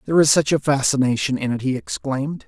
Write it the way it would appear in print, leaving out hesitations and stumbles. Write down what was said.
"There is such a fascination in it," he exclaimed.